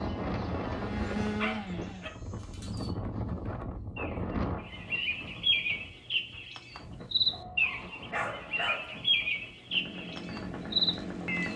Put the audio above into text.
(no speech)